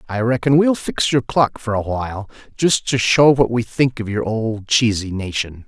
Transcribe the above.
I reckon we'll fix your clock for a while, just to show what we think of your old cheesy nation.